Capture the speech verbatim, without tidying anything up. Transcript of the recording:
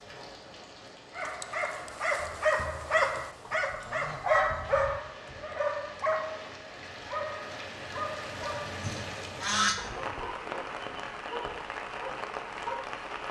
(no speech)